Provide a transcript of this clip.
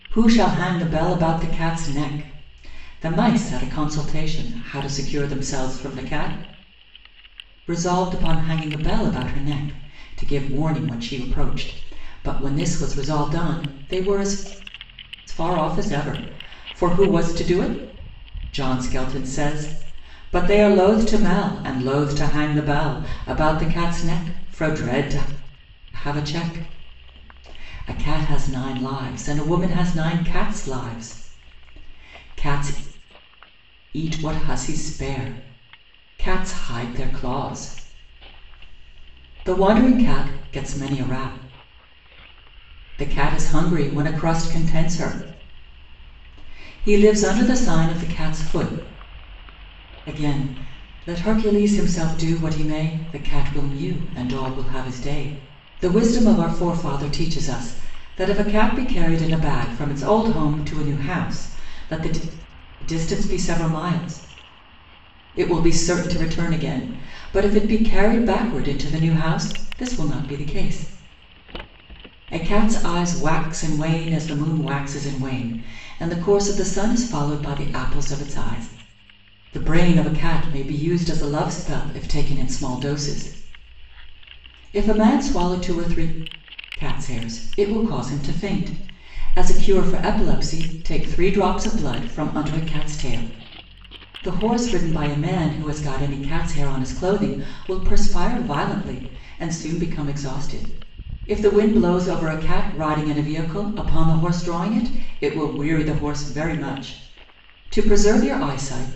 Who shall hang the bell about the cat's neck? The mice had a consultation how to secure themselves from the cat, resolved upon hanging a bell about her neck to give warning when she approached. But when this was resolved on, they were as far off as ever. For who was to do it? John Skelton says, "But they are loath to mell, and loath to hang the bell about the cat's neck, for dread to have a check." A cat has 9 lives, and a woman has 9 cats' lives. Cats eat what hussies spare. Cats hide their claws. The wandering cat gets many a rap. The cat is hungry when a crust contents her. He lives under the sign of the cat's foot. Again, let Hercules himself do what he may, the cat will mew, and dog will have his day. The wisdom of our forefather teaches us that if a cat be carried in a bag from its old home to a new house, let the distance be several miles. It will be certain to return again, but if it be carried backward into the new house, this will not be the case. A cat's eyes wax and wane as the moon waxes and wane, and the course of the sun is followed by the apples of its eyes. The brain of a cat may be used as a love spell if taken in small doses. If a man swallow 2 or 3 cat's hairs, it will cause him to faint. As a cure for epilepsy, take 3 drops of blood from under a cat's tail. The horse ridden by a man who has got any cat's hair on his clothing will perspire violently and soon become exhausted. If the wind blows over a cat riding in a vehicle upon the horse drawing it, it will weary the horse very much. To preserve your eyesight,